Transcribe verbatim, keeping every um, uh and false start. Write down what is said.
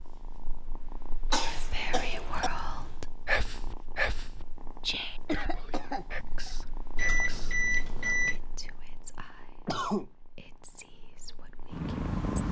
Fairy world. F, F, J, W, X, X. Look into its eyes. It sees what we can.